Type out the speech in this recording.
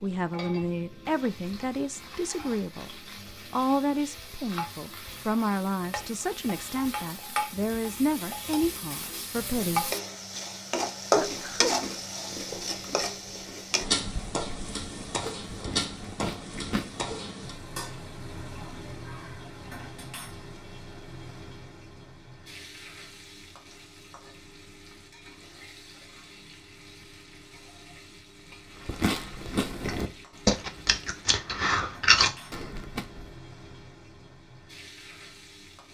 We have eliminated everything that is disagreeable, all that is painful from our lives to such an extent that there is never any cause for pity.